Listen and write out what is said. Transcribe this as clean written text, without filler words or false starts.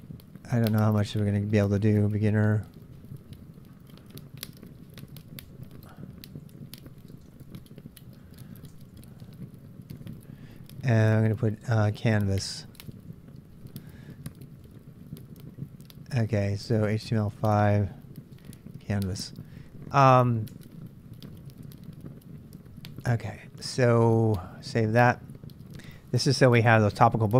I don't know how much we're going to be able to do, beginner. And I'm going to put canvas. Okay, so HTML5 canvas. Okay, so save that. This is so we have those topical book